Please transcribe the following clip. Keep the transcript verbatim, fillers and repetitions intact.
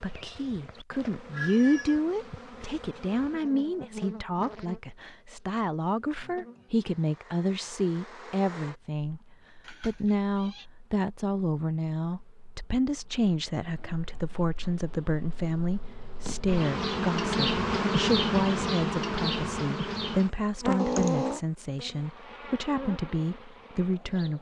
But Key, couldn't you do it? Take it down, I mean, as he talked like a stylographer. He could make others see everything. But now, that's all over now. Stupendous change that had come to the fortunes of the Burton family. Stared, gossiped, shook wise heads of prophecy, then passed on to the next sensation, which happened to be the return of